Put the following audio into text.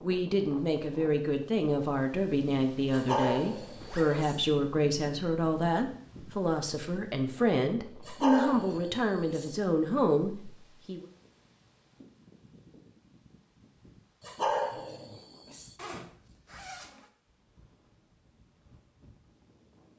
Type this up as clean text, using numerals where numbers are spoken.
We didn't make a very good thing of our Derby nag the other day. Perhaps your Grace has heard all that? Philosopher and friend, in the humble retirement of his own home, he...